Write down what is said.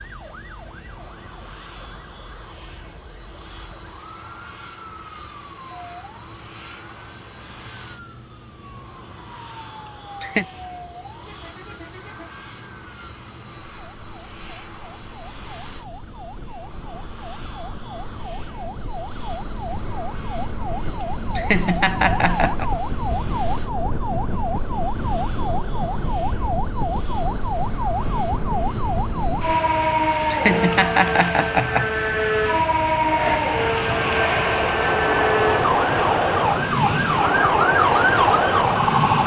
(no speech)